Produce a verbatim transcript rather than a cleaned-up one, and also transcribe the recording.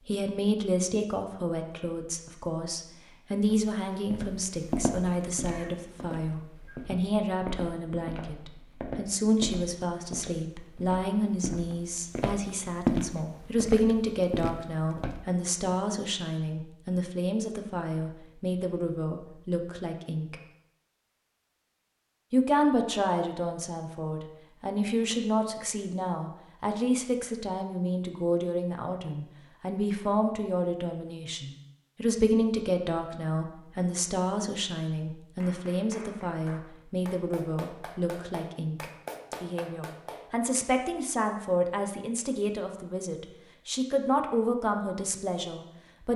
He had made Liz take off her wet clothes, of course, and these were hanging from sticks on either side of the fire, and he had wrapped her in a blanket, and soon she was fast asleep, lying on his knees as he sat and smoked. It was beginning to get dark now, and the stars were shining, and the flames of the fire made the river look like ink. "You can but try," returned Sandford, "and if you should not succeed now, at least fix the time you mean to go during the autumn, and be firm to your determination." It was beginning to get dark now, and the stars were shining, and the flames of the fire made the river look like ink. Behavior. And suspecting Sandford as the instigator of the visit, she could not overcome her displeasure, but